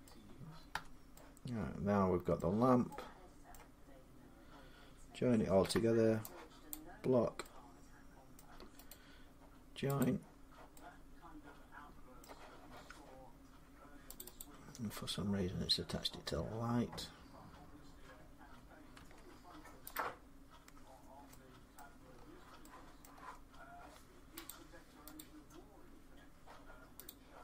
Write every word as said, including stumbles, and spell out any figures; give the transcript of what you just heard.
Right, now we've got the lamp. Join it all together. Block. Join. And for some reason it's attached it to the light.